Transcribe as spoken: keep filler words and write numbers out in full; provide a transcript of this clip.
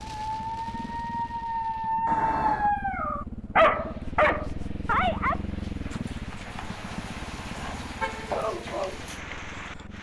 (no speech)